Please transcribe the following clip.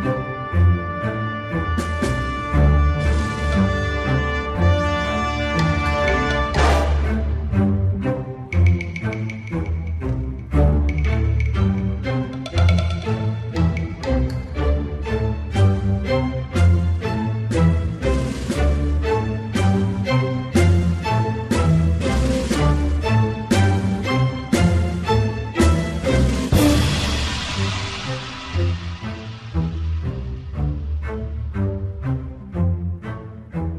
(no speech)